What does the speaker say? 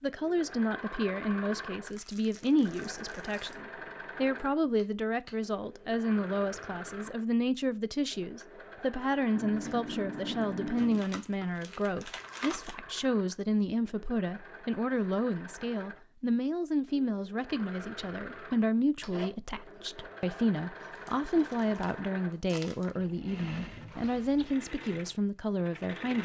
The colors do not appear in most cases to be of any use as protection. They are probably the direct result, as in the lowest classes, of the nature of the tissues, the patterns and the sculpture of the shell depending on its manner of growth. This fact shows that in the Amphipoda, an order low in the scale, the males and females recognize each other and are mutually attached. Gryphina often fly about during the day or early evening, and are then conspicuous from the colour of their hindwings.